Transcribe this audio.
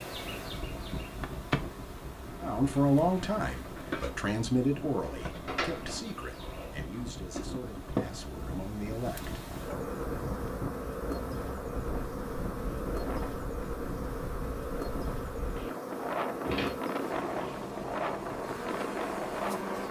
Found for a long time, but transmitted orally, kept secret, and used as a sort of password among the elect.